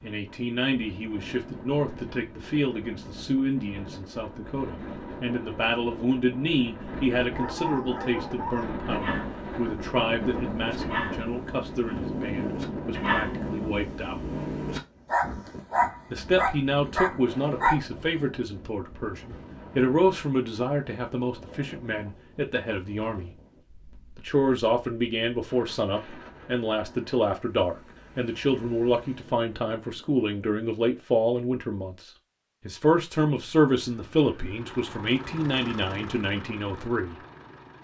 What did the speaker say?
In 1890, he was shifted north to take the field against the Sioux Indians in South Dakota, and in the Battle of Wounded Knee, he had a considerable taste of burning powder, where the tribe that had massacred General Custer and his band was practically wiped out. The step he now took was not a piece of favoritism toward Pershing. It arose from a desire to have the most efficient men at the head of the army. The chores often began before sunup and lasted till after dark, and the children were lucky to find time for schooling during the late fall and winter months. His first term of service in the Philippines was from 1899 to 1903.